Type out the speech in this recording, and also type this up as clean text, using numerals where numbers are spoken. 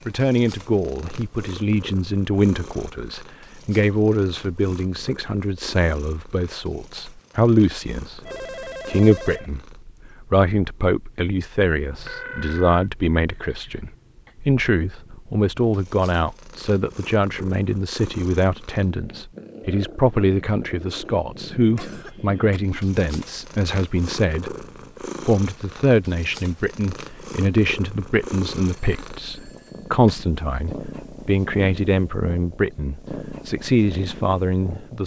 Returning into Gaul, he put his legions into winter quarters, and gave orders for building 600 sail of both sorts. How Lucius, king of Britain, writing to Pope Eleutherius, desired to be made a Christian. In truth, almost all had gone out, so that the judge remained in the city without attendance. It is properly the country of the Scots, who, migrating from thence, as has been said, formed the third nation in Britain, in addition to the Britons and the Picts. Constantine, being created emperor in Britain, succeeded his father in the